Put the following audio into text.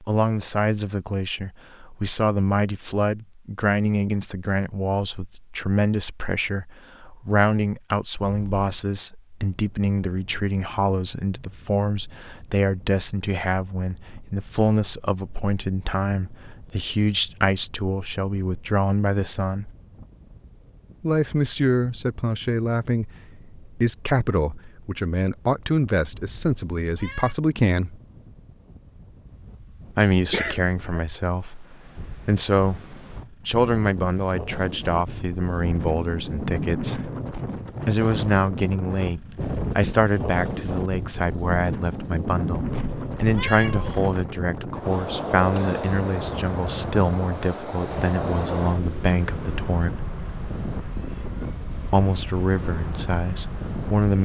Along the sides of the glacier, we saw the mighty flood grinding against the granite walls with tremendous pressure, rounding out swelling bosses and deepening the retreating hollows into the forms they are destined to have when, in the fullness of appointed time, the huge ice tool shall be withdrawn by the sun. Life, monsieur, said Planchet, laughing, is capital, which a man ought to invest as sensibly as he possibly can. I'm used to caring for myself, and so, shouldering my bundle, I trudged off through the marine boulders and thickets. As it was now getting late, I started back to the lakeside where I had left my bundle, and in trying to hold a direct course, found the interlaced jungle still more difficult than it was along the bank of the torrent. Almost a river in size, one of the